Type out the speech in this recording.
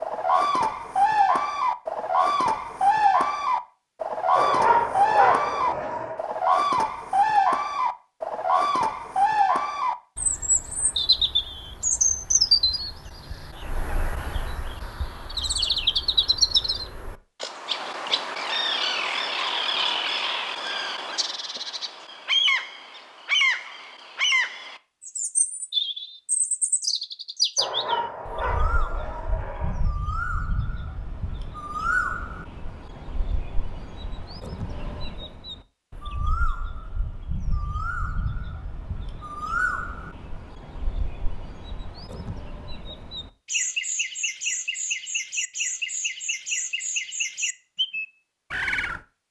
(no speech)